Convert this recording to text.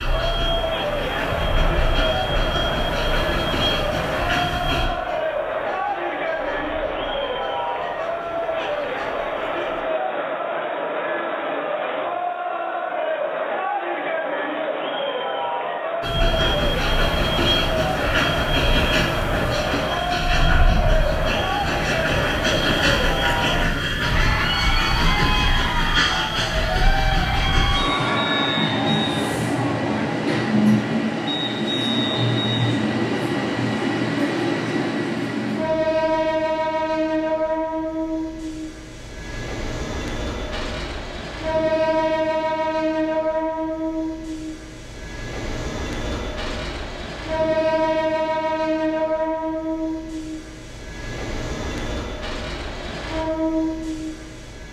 (no speech)